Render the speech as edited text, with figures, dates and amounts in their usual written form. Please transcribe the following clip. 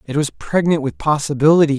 It was pregnant with possibility.